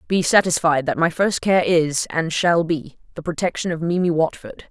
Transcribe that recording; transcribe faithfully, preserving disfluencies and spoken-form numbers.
Be satisfied that my first care is, and shall be, the protection of Mimi Watford.